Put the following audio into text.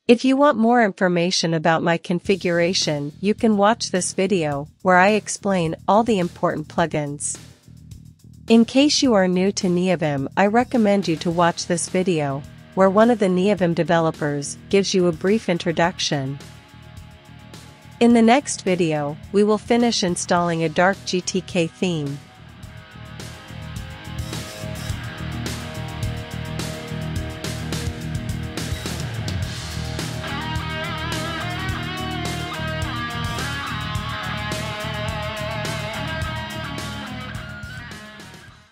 If you want more information about my configuration, you can watch this video, where I explain all the important plugins. In case you are new to NeoVim, I recommend you to watch this video, where one of the NeoVim developers gives you a brief introduction. In the next video, we will finish installing a dark GTK theme.